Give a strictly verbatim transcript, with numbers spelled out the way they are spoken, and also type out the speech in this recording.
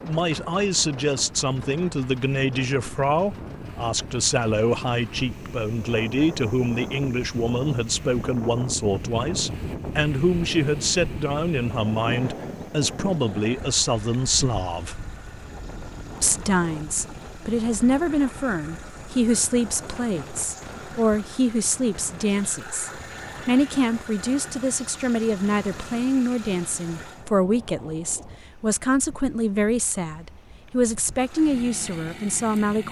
Might I suggest something to the gnädige Frau? Asked a sallow, high-cheekboned lady to whom the Englishwoman had spoken once or twice, and whom she had set down in her mind as probably a southern Slav. Steins, but it has never been affirmed, he who sleeps plays, or he who sleeps dances. Manny Kemp, reduced to this extremity of neither playing nor dancing, for a week at least, was consequently very sad. He was expecting a usurer and saw Malicorne